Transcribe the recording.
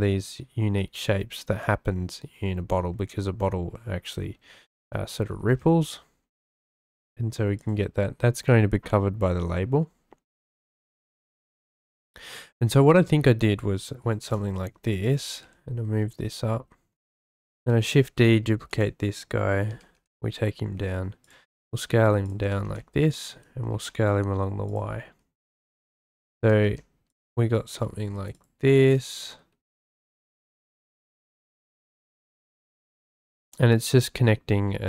these unique shapes that happens in a bottle, because a bottle actually sort of ripples. And so we can get that. That's going to be covered by the label. And so what I think I did was went something like this, and I moved this up. And I Shift D, duplicate this guy. We take him down. We'll scale him down like this, and we'll scale him along the Y. So we got something like this. And it's just connecting